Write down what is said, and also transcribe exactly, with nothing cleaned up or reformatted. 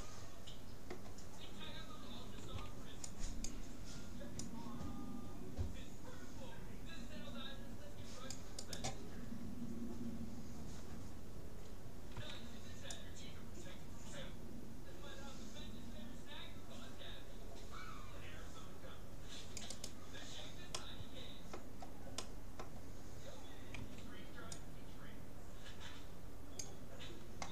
(no speech)